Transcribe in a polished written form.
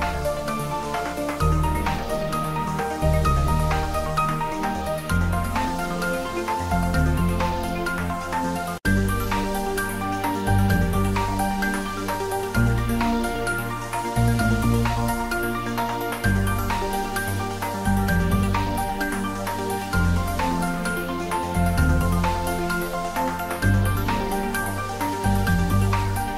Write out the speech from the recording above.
(no speech)